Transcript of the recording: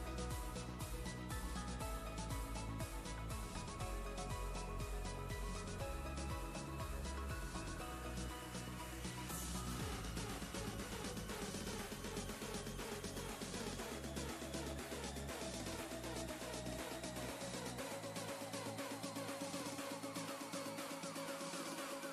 (no speech)